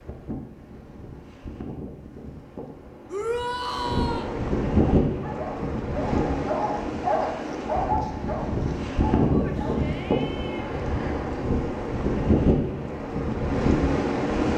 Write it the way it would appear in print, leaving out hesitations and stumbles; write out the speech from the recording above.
(no speech)